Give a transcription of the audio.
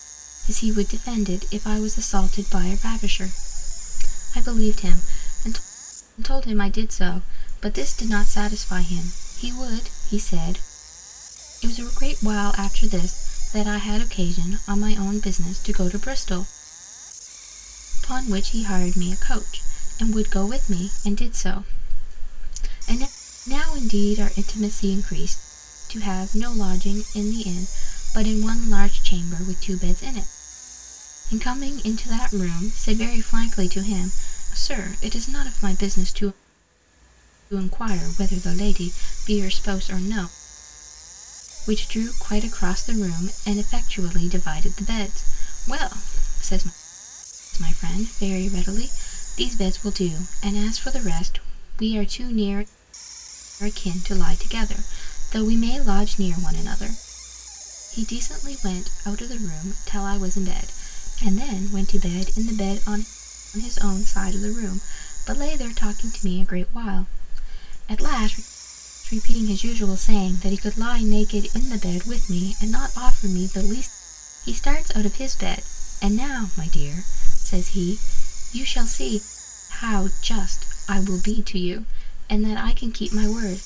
as he would defend it if I was assaulted by a ravisher. I believed him, and told him I did so, but this did not satisfy him. He would, he said. It was a great while after this that I had occasion, on my own business, to go to Bristol, upon which he hired me a coach, and would go with me, and did so. And now indeed our intimacy increased, to have no lodging in the inn, but in one large chamber with 2 beds in it. And coming into that room, said very frankly to him, "Sir, it is none of my business to inquire whether the lady be your spouse or no," which drew quite across the room, and effectually divided the beds. "Well," says my friend, very readily, "these beds will do, and as for the rest, we are too near akin to lie together, though we may lodge near one another." He decently went out of the room till I was in bed, and then went to bed in the bed on his own side of the room, but lay there talking to me a great while, at last repeating his usual saying that he could lie naked in the bed with me, and not offer me the least. He starts out of his bed, "And now, my dear," says he, "you shall see how just I will be to you, and that I can keep my word.